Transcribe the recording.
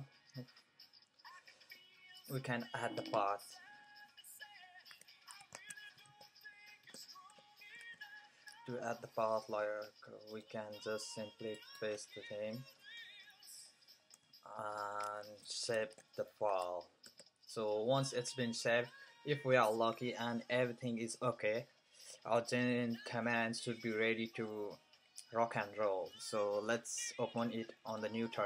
we can add the path. To add the path, like we can just simply paste the thing and save the file. So once it's been saved, if we are lucky and everything is okay, our Genin command should be ready to rock and roll. So let's open it on the new terminal.